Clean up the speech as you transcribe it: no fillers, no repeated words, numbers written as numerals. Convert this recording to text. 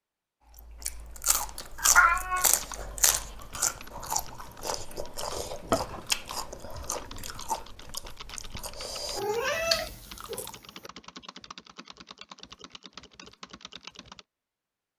(no speech)